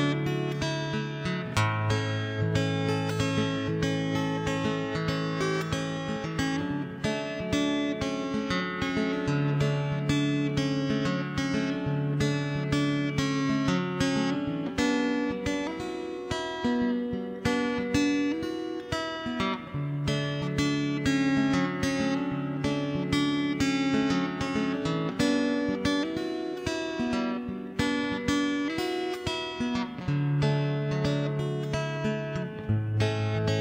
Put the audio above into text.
(no speech)